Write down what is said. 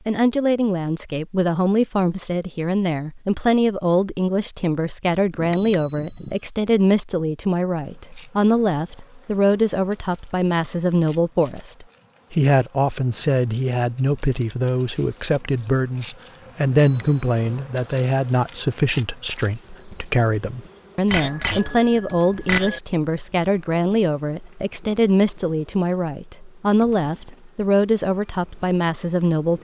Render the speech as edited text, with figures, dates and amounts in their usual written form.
An undulating landscape with a homely farmstead here and there, and plenty of old English timber scattered grandly over it, extended mistily to my right. On the left, the road is overtopped by masses of noble forest. He had often said he had no pity for those who accepted burdens and then complained that they had not sufficient strength to carry them. And there, and plenty of old English timber scattered grandly over it, extended mistily to my right. On the left, the road is overtopped by masses of noble